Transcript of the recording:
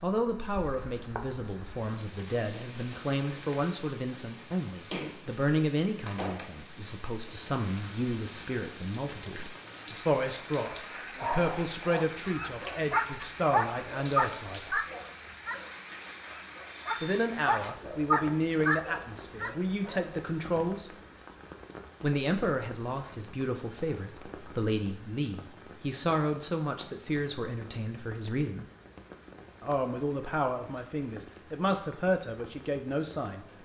Although the power of making visible the forms of the dead has been claimed for one sort of incense only, the burning of any kind of incense is supposed to summon viewless spirits in multitude. The forest dropped, a purple spread of treetops edged with starlight and earthlight. Within an hour, we will be nearing the atmosphere. Will you take the controls? When the Emperor had lost his beautiful favorite, the Lady Li, he sorrowed so much that fears were entertained for his reason. Armed with all the power of my fingers, it must have hurt her, but she gave no sign.